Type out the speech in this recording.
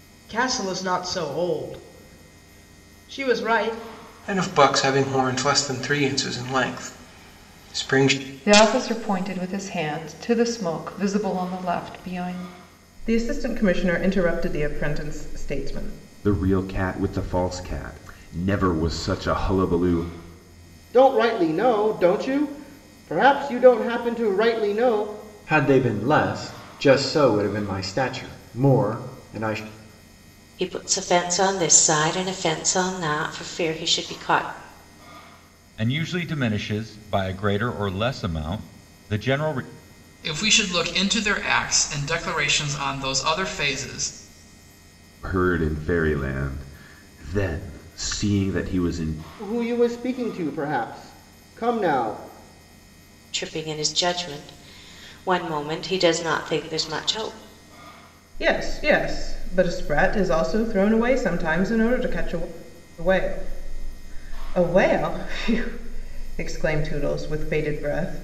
Castle is not so old. She was right. And of bucks having horns less than 3 inches in length. The officer pointed with his hand to the smoke visible on the left behind. The assistant commissioner interrupted the apprentice statesman. The real cat with the false cat. Never was such a hullabaloo. Don't rightly know, don't you? Perhaps you don't happen to rightly know. Had they been less, just so would have been my stature. More, and I... He puts a fence on this side and a fence on that for fear he should be caught. And usually diminishes, by a greater or less amount, the general... If we should look into their acts and declarations on those other phases... Heard in fairyland, then, seeing that he was in... Who you was speaking to, perhaps. Come now. Tripping in his judgment. One moment he does not think there's much hope. Yes, but a sprat is also thrown away sometimes in order to catch a whale. A whale? Phew, exclaimed Toodles with bated breath.